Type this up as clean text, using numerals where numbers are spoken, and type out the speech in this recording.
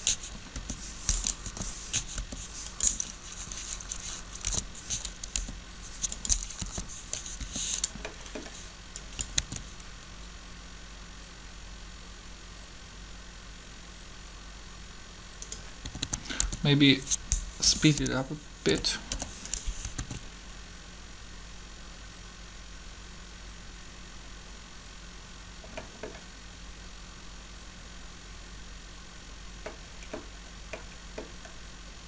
Maybe speed it up a bit.